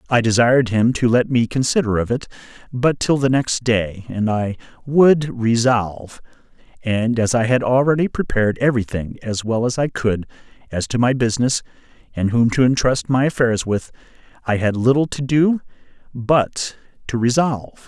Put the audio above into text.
I desired him to let me consider of it, but till the next day, and I would resolve. And as I had already prepared everything as well as I could as to my business, and whom to entrust my affairs with, I had little to do but to resolve.